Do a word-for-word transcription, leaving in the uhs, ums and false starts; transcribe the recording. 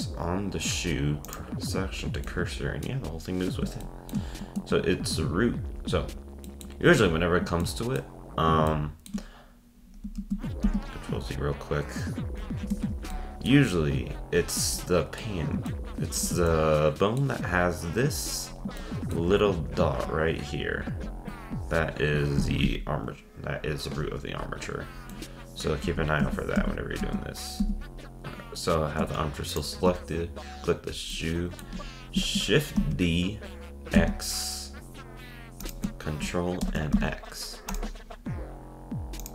on the shoe, selection to cursor, and yeah, the whole thing moves with it. So it's the root. So usually whenever it comes to it, um, control C real quick. Usually it's the pan. It's the bone that has this little dot right here. That is the armor. That is the root of the armature. So keep an eye out for that whenever you're doing this. So I have the armature still selected. Click the shoe. Shift D, X, Control and X.